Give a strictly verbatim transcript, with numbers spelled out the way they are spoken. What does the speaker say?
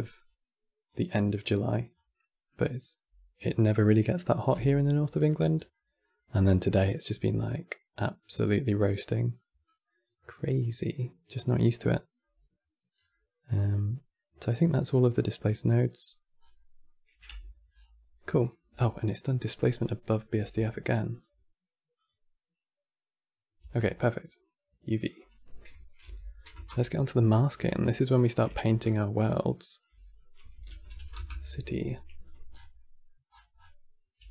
the end of July, but it's it never really gets that hot here in the north of England. And then today it's just been like absolutely roasting. Crazy. Just not used to it. Um, so I think that's all of the displaced nodes. Cool. Oh, and it's done displacement above B S D F again. Okay, perfect. U V. Let's get onto the masking. This is when we start painting our worlds. City.